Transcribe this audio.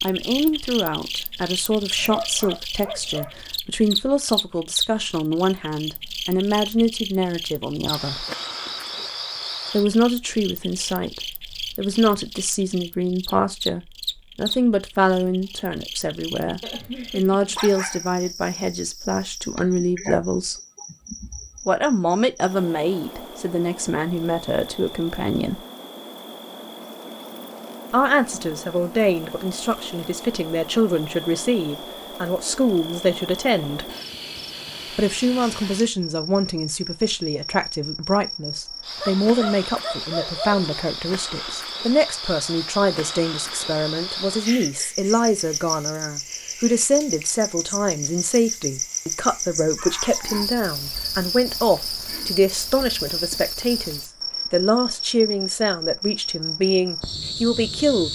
I'm aiming throughout at a sort of shot silk texture between philosophical discussion on the one hand and imaginative narrative on the other. There was not a tree within sight. There was not at this season a green pasture. Nothing but fallow and turnips everywhere, in large fields divided by hedges plashed to unrelieved levels. "What a mommet of a maid," said the next man who met her to a companion. "Our ancestors have ordained what instruction it is fitting their children should receive, and what schools they should attend. But if Schumann's compositions are wanting in superficially attractive brightness, they more than make up for it in their profounder characteristics." The next person who tried this dangerous experiment was his niece, Eliza Garnerin, who descended several times in safety. He cut the rope which kept him down, and went off, to the astonishment of the spectators, the last cheering sound that reached him being, "He will be killed!